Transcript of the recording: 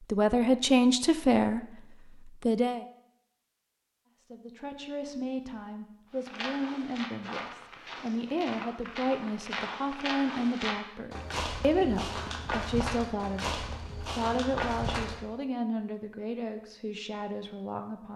The weather had changed to fair. The day of the treacherous Maytime was warm and windless, and the air had the brightness of the hawthorn and the blackbird. Gave it up, but she still thought of it while she strolled again under the great oaks whose shadows were long upon